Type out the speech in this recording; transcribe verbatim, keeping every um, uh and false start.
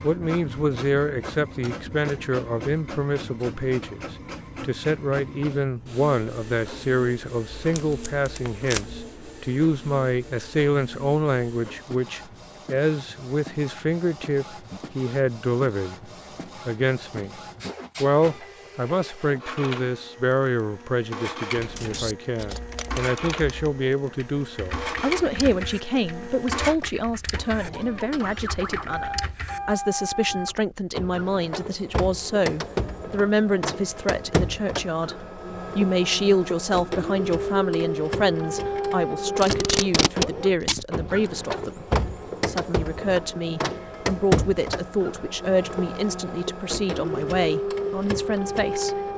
What means was there except the expenditure of impermissible pages, to set right even one of that series of single passing hints, to use my assailant's own language, which, as with his finger-tip he had delivered, against me? Well, I must break through this barrier of prejudice against me if I can, and I think I shall be able to do so. I was not here when she came, but was told she asked for Turner in a very agitated manner. As the suspicion strengthened in my mind that it was so, the remembrance of his threat in the churchyard, "You may shield yourself behind your family and your friends, I will strike at you through the dearest and the bravest of them," suddenly recurred to me, and brought with it a thought which urged me instantly to proceed on my way. On his friend's face